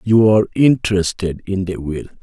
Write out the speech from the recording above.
you are interested in the will.